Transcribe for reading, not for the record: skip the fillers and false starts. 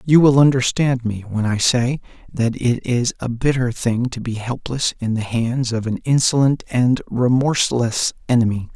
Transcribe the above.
You will understand me when I say that it is a bitter thing to be helpless in the hands of an insolent and remorseless enemy.